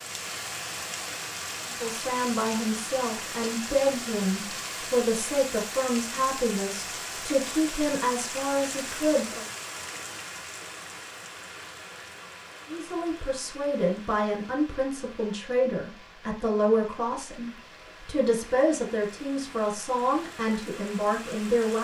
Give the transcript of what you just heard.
Sam by himself and begged him, for the sake of Firm's happiness, to keep him as far as he could. Easily persuaded by an unprincipled trader at the lower crossing to dispose of their teams for a song and to embark in their